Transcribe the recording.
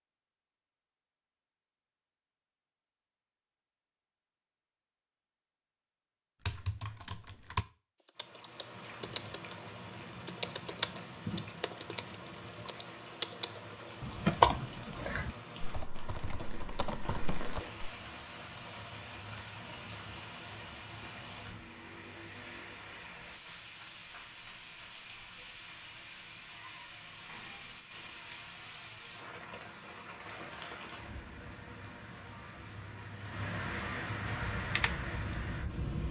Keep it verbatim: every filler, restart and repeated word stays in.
(no speech)